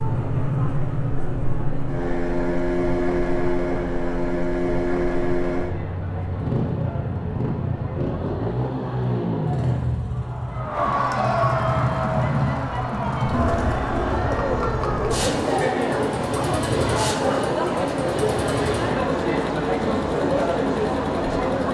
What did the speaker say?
(no speech)